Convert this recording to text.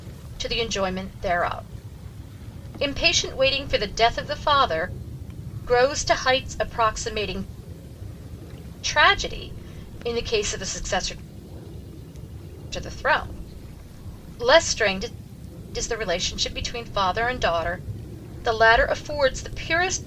to the enjoyment thereof. Impatient waiting for the death of the father grows to heights approximating tragedy in the case of a successor to the throne. Less strained is the relationship between father and daughter. The latter affords the purest